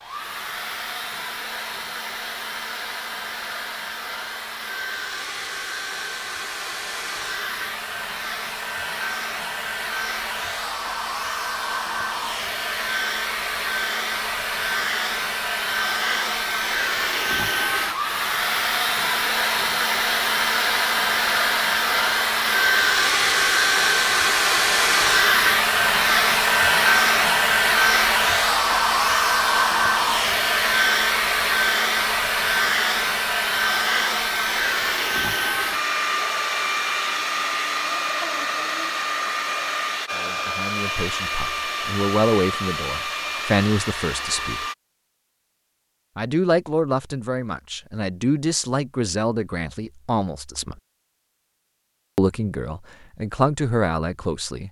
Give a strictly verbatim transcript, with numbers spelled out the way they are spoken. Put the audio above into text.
And were well away from the door. Fanny was the first to speak. I do like Lord Lufton very much, and I do dislike Griselda Grantley almost as much. The looking girl, and clung to her ally closely,